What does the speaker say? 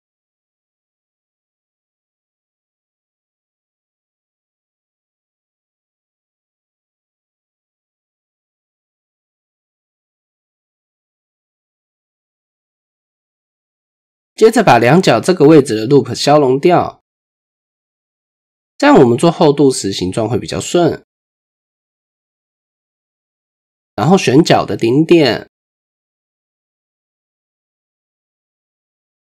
接着把两角这个位置的 loop 消融掉，这样我们做厚度时形状会比较顺。然后选角的顶点，